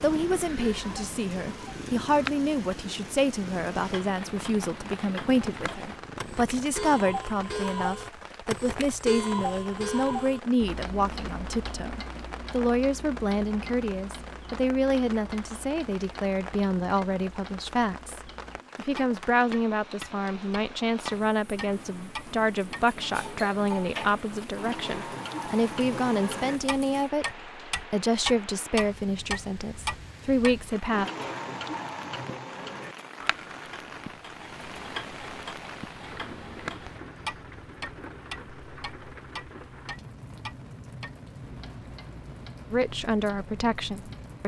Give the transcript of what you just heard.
Though he was impatient to see her, he hardly knew what he should say to her about his aunt's refusal to become acquainted with her. But he discovered, promptly enough, that with Miss Daisy Miller there was no great need of walking on tiptoe. The lawyers were bland and courteous, but they really had nothing to say, they declared, beyond the already published facts. If he comes browsing about this farm, he might chance to run up against a charge of buckshot traveling in the opposite direction. And if we've gone and spent any of it? A gesture of despair finished her sentence. 3 weeks had passed. Rich under our protection.